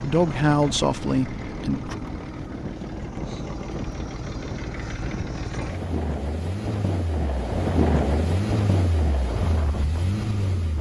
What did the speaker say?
The dog howled softly and